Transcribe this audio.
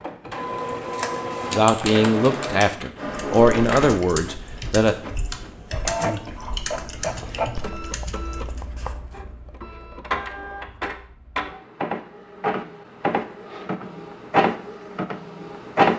without being looked after. Or in other words, that